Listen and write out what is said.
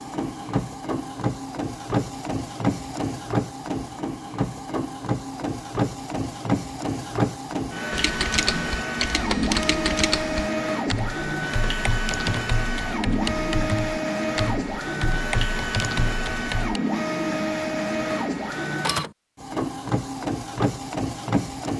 (no speech)